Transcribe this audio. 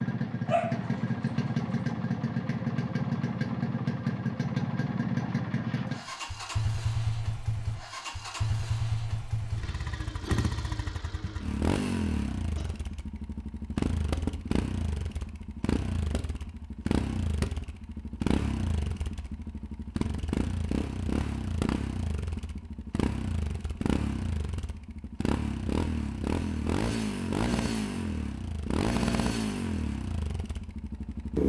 (no speech)